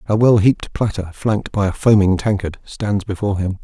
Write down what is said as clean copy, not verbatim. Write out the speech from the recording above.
A well-heaped platter, flanked by a foaming tankard, stands before him.